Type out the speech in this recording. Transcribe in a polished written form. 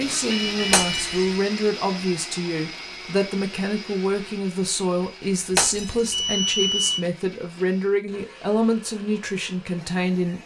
Preceding remarks will render it obvious to you that the mechanical working of the soil is the simplest and cheapest method of rendering the elements of nutrition contained in